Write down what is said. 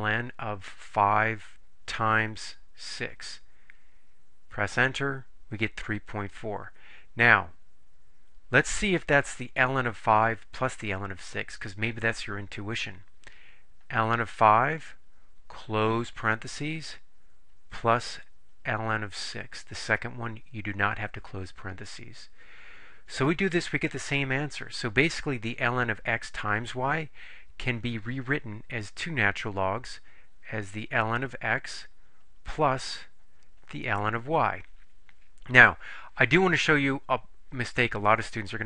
ln of 5 times 6. Press enter, we get 3.4. Now, let's see if that's the ln of 5 plus the ln of 6, because maybe that's your intuition. Ln of 5, close parentheses, plus ln of 6. The second one, you do not have to close parentheses. So we do this, we get the same answer. So basically the ln of x times y can be rewritten as 2 natural logs as the ln of x plus the ln of y. Now, I do want to show you a mistake a lot of students are going to